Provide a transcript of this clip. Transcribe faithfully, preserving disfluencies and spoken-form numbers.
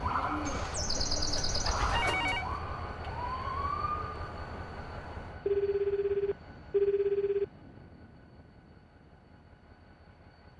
(no speech)